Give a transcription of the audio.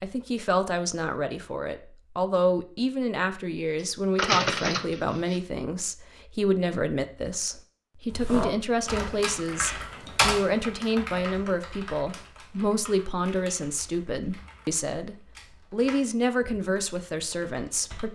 I think he felt I was not ready for it. Although, even in after years, when we talked frankly about many things, he would never admit this. He took me to interesting places, and we were entertained by a number of people, mostly ponderous and stupid, he said. Ladies never converse with their servants,